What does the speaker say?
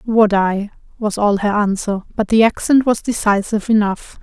"Would I?" was all her answer, but the accent was decisive enough.